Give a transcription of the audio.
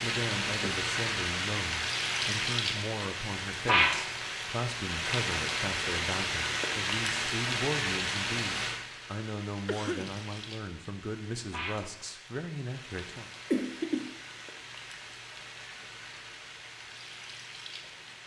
Madame uttered a trembling moan, and turned more upon her face, clasping the coverlet faster about her. Of these 3 Wardians, indeed, I know no more than I might learn from good Mrs. Rusk's very inaccurate talk.